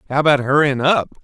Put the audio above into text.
How about hurrying up?